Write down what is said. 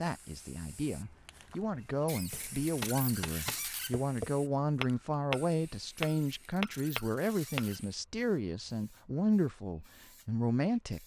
That is the idea. You want to go and be a wanderer. You want to go wandering far away to strange countries where everything is mysterious and wonderful and romantic.